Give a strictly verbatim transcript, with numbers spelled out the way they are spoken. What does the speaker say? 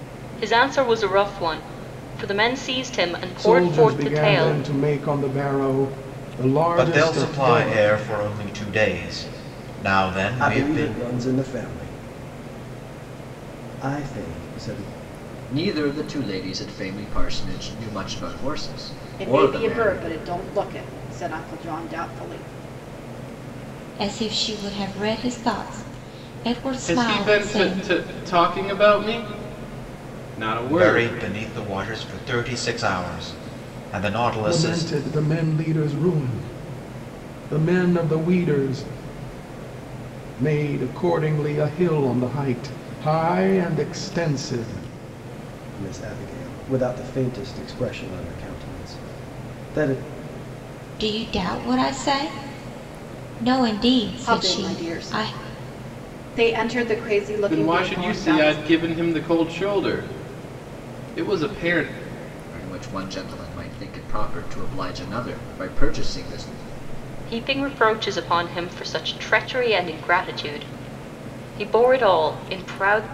His answer was a rough one, for the men seized him and poured Soldiers forth the tale. Then to make on the barrow the largest but they'll supply air for only two days. Now then, I we have been... it runs in the family. I think, said he. Neither of the two ladies at Family Parsonage knew much about horses. It may be a bird, but it don't look it, said Uncle John doubtfully. As if she would have read his thoughts, Edward smiled and said, Has he been t t talking about me? Not a word. Buried beneath the waters for thirty-six hours, and the Nautilus is... Lamented the men leaders' ruin. The men of the Weeders made accordingly a hill on the height, high and extensive. Miss Abigail, without the faintest expression on her countenance, that it... Do you doubt what I say? No, indeed, said she. My dears. I... They entered the crazy-looking... Then why should you say I'd given him the cold shoulder? It was apparent... In which one gentleman might think it proper to oblige another by purchasing this... Heaping reproaches upon him for such treachery and ingratitude. He bore it all in proud